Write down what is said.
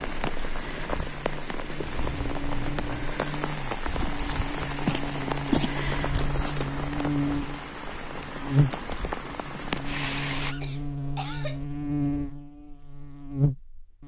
(no speech)